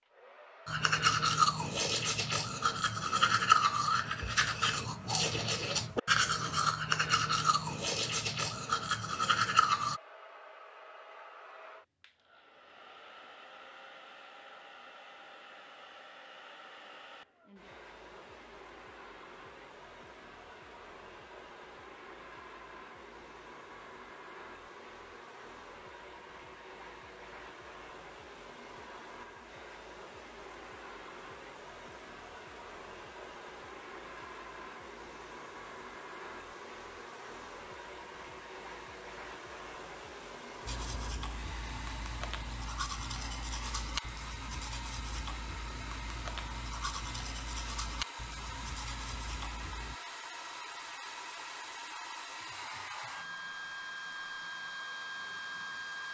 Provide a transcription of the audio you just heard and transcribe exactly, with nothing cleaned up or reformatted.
(no speech)